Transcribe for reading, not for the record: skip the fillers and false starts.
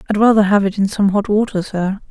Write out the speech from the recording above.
I'd rather have it in some hot water, sir.